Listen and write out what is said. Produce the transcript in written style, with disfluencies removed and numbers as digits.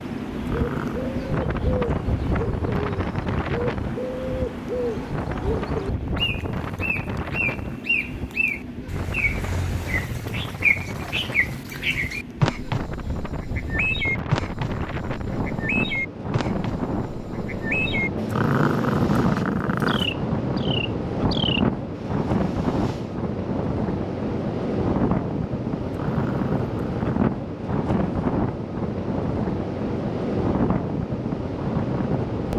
(no speech)